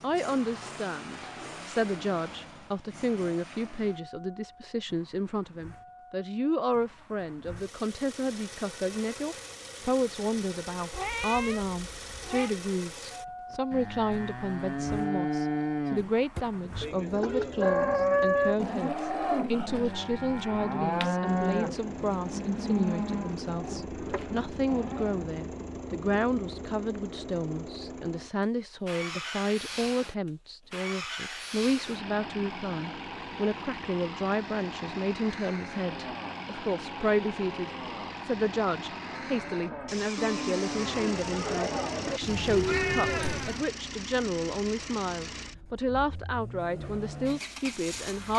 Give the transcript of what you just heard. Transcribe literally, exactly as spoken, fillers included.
"I understand," said the judge, after fingering a few pages of the dispositions in front of him, "that you are a friend of the Contessa di Castagneto?" Poets wandered about, arm in arm, through the booths. Some reclined upon beds of moss, to the great damage of velvet clothes and curled heads, into which little dried leaves and blades of grass insinuated themselves. Nothing would grow there. The ground was covered with stones, and the sandy soil defied all attempts to enrich it. Maurice was about to reply, when a crackling of dry branches made him turn his head. "Of course, pray be seated," said the judge, hastily, and evidently a little ashamed of himself. Action showed his cut, at which the general only smiled, but he laughed outright when the still stupid and half